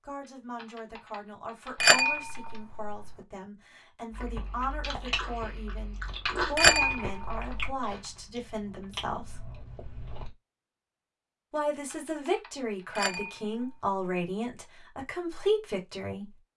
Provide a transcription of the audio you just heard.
guards of Monjour the Cardinal are forever seeking quarrels with them, and for the honor of the poor even, poor young men are obliged to defend themselves. "Why, this is a victory," cried the king, all radiant, "a complete victory.